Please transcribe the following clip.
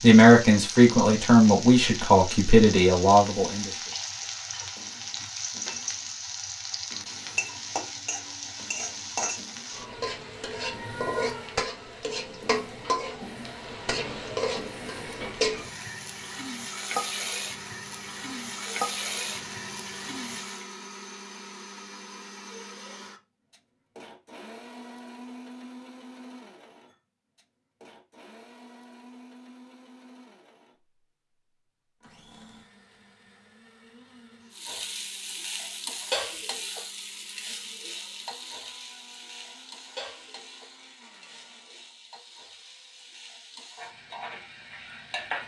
The Americans frequently term what we should call cupidity a laudable industry.